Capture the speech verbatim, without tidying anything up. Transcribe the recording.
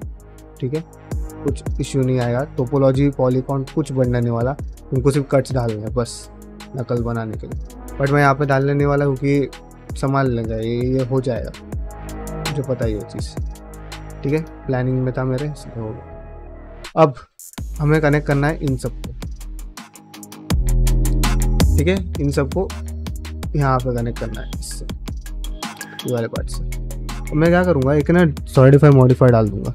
ठीक है, कुछ इश्यू नहीं आएगा। टोपोलॉजी पॉलीकॉन कुछ बनने नहीं वाला, तुमको सिर्फ कट्स डालने हैं बस नकल बनाने के लिए। बट मैं यहाँ पे डालने नहीं वाला क्योंकि संभाल लेगा ये ये हो जाएगा, मुझे पता ही है चीज़, ठीक है। प्लानिंग में था मेरे, इसलिए हो गया। अब हमें कनेक्ट करना है इन सबको, ठीक है, इन सबको यहाँ पे कनेक्ट करना है इससे, ये वाले पार्ट से। मैं क्या करूँगा, एक ना सॉलिडिफाई मॉडिफाई डाल दूंगा,